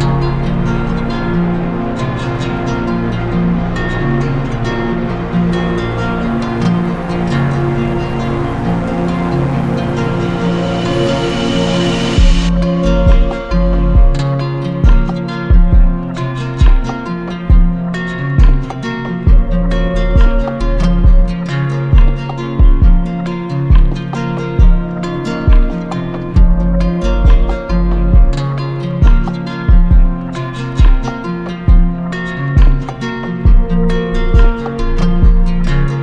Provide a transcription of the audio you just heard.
(no speech)